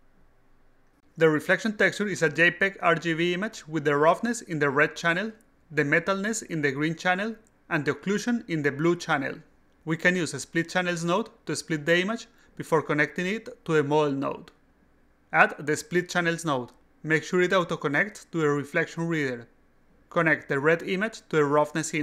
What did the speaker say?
The reflection texture is a JPEG RGB image with the roughness in the red channel, the metalness in the green channel, and the occlusion in the blue channel. We can use a split channels node to split the image before connecting it to a model node. Add the split channels node. Make sure it auto-connects to the reflection reader. Connect the red image to the roughness